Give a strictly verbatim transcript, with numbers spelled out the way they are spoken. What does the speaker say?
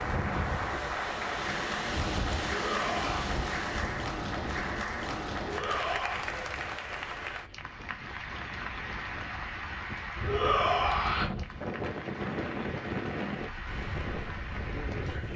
(no speech)